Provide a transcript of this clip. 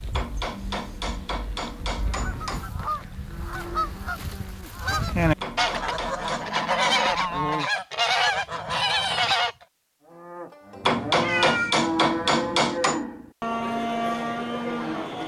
(no speech)